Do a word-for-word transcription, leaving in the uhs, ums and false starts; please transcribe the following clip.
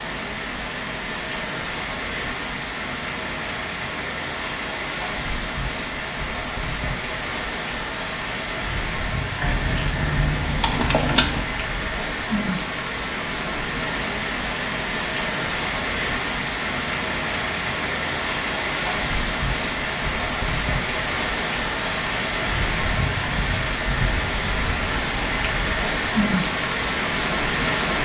mm